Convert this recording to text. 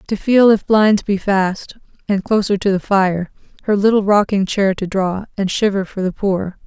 to feel if blinds be fast, and closer to the fire, her little rocking chair to draw, and shiver for the poor.